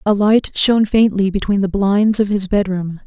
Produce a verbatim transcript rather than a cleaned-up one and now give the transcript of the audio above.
A light shone faintly between the blinds of his bedroom.